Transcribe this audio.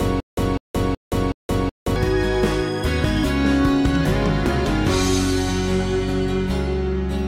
(no speech)